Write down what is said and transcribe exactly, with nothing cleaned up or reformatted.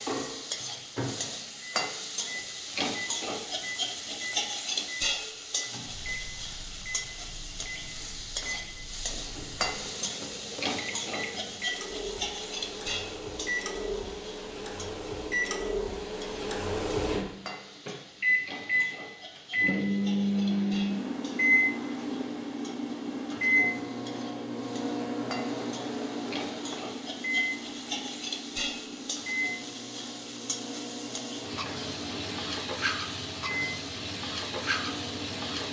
(no speech)